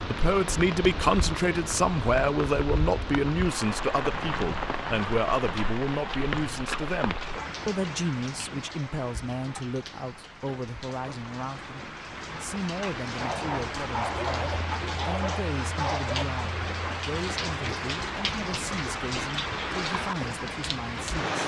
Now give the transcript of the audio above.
The poets need to be concentrated somewhere where they will not be a nuisance to other people, and where other people will not be a nuisance to them. For that genius which impels man to look out over the horizon around him, see more than the material problems of life, and gaze into the beyond, gaze into the truth, and never cease gazing till he finds what his mind sees.